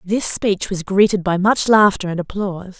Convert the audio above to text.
This speech was greeted by much laughter and applause.